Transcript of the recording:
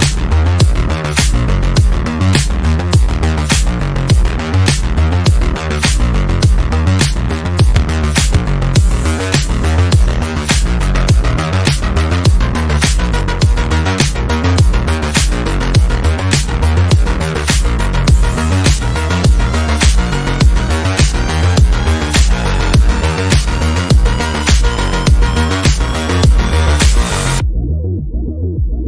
(no speech)